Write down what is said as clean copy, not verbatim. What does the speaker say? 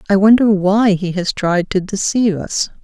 I wonder why he has tried to deceive us.